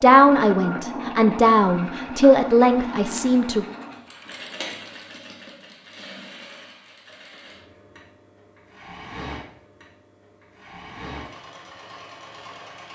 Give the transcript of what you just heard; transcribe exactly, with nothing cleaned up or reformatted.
Down I went, and down, till at length I seemed to